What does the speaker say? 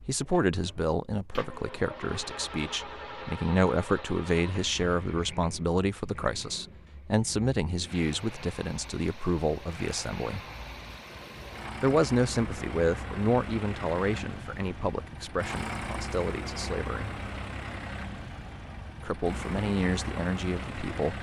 He supported his bill in a perfectly characteristic speech, making no effort to evade his share of the responsibility for the crisis, and submitting his views with diffidence to the approval of the Assembly. There was no sympathy with, nor even toleration for any public expression of hostility to slavery. Crippled for many years the energy of the people,